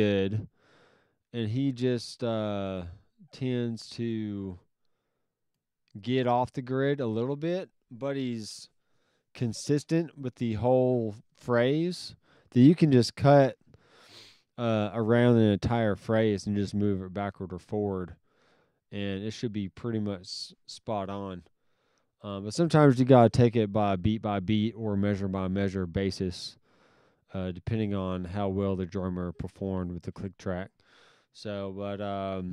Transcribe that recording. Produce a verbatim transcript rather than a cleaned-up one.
good, and he just uh, tends to get off the grid a little bit, but he's consistent with the whole phrase that you can just cut uh, around an entire phrase and just move it backward or forward, and it should be pretty much spot on. Um, but sometimes you got to take it by beat by beat or measure by measure basis, uh, depending on how well the drummer performed with the click track. So, but um,